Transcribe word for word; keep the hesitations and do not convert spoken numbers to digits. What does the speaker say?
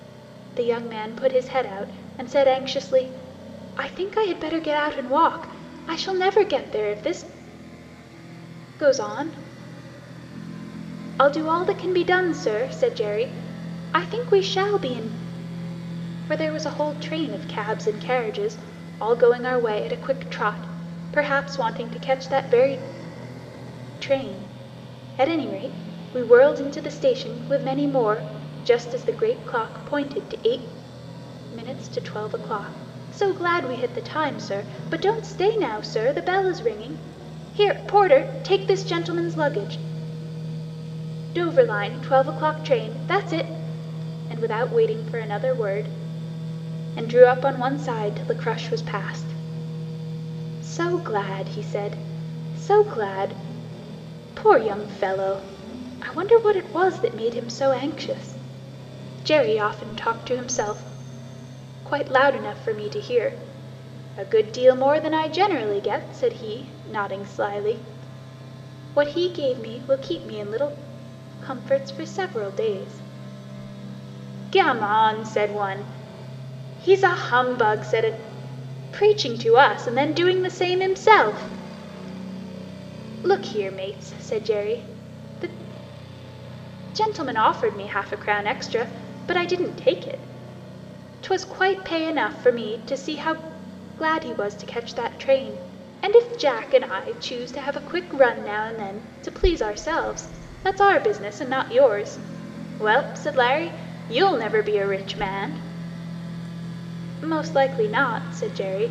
The young man put his head out, and said anxiously, "I think I had better get out and walk. I shall never get there if this goes on." "I'll do all that can be done, sir," said Jerry. "I think we shall be in—" For there was a whole train of cabs and carriages, all going our way at a quick trot, perhaps wanting to catch that very train. At any rate, we whirled into the station with many more, just as the great clock pointed to eight minutes to twelve o'clock. "So glad we hit the time, sir. But don't stay now, sir, the bell is ringing. Here, porter, take this gentleman's luggage. Dover line, twelve o'clock train, that's it." And without waiting for another word, and drew up on one side till the crush was past. "So glad," he said, "so glad. Poor young fellow. I wonder what it was that made him so anxious." Jerry often talked to himself, quite loud enough for me to hear. "A good deal more than I generally get," said he, nodding slyly. "What he gave me will keep me in little comforts for several days." "Gammon," said one. "He's a humbug," said a preaching to us and then doing the same himself." "Look here, mates," said Jerry. "The gentleman offered me half a crown extra, but I didn't take it. 'Twas quite pay enough for me to see how glad he was to catch that train. And if Jack and I choose to have a quick run now and then to please ourselves, that's our business and not yours." "Well," said Larry, "you'll never be a rich man." "Most likely not," said Jerry.